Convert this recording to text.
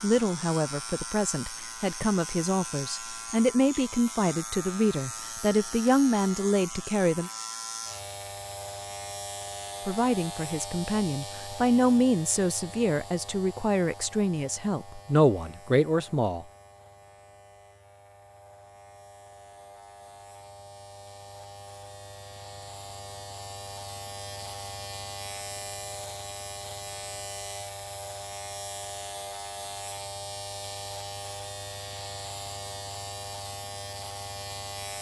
Little, however, for the present, had come of his offers, and it may be confided to the reader that if the young man delayed to carry them, providing for his companion, by no means so severe as to require extraneous help. No one, great or small,